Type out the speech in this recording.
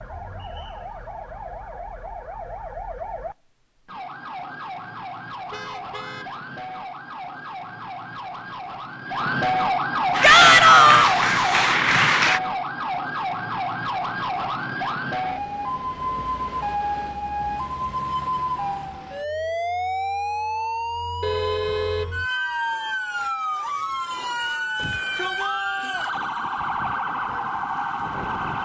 (no speech)